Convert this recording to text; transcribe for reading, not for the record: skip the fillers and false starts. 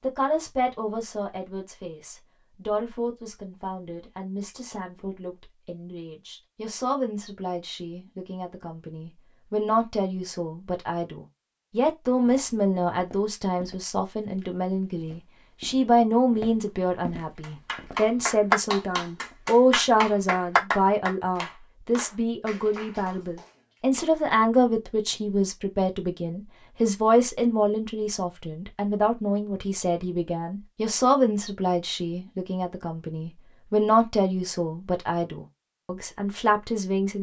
The colour sped over Sir Edward's face. Dorriforth was confounded, and Mr. Sandford looked enraged. "Your servants," replied she, looking at the company, "will not tell you so, but I do." Yet though Miss Milner at those times was softened into melancholy, she by no means appeared unhappy. Then said the Sultan, "O Shahrazad, by Allah, this be a goodly parable." Instead of the anger with which he was prepared to begin, his voice involuntarily softened, and without knowing what he said, he began, "Your servants," replied she, looking at the company, "will not tell you so, but I do," and flapped his wings in